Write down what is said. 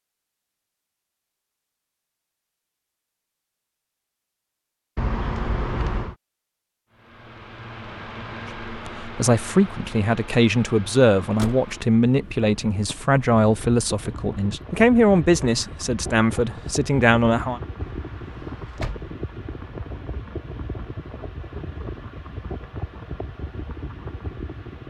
as I frequently had occasion to observe when I watched him manipulating his fragile philosophical instinct. "We came here on business," said Stamford, sitting down on a high...